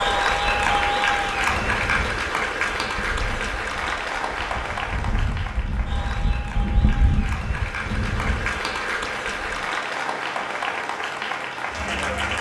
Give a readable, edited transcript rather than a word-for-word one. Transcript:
(no speech)